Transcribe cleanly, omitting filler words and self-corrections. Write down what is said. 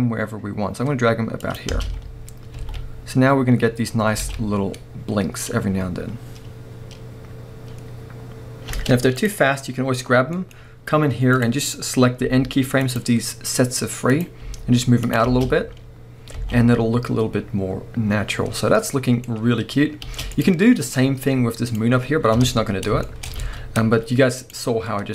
wherever we want. So I'm going to drag them about here. So now we're going to get these nice little blinks every now and then. And if they're too fast, you can always grab them, come in here and just select the end keyframes of these sets of 3 and just move them out a little bit. And it'll look a little bit more natural. So that's looking really cute. You can do the same thing with this moon up here, but I'm just not going to do it. But you guys saw how I just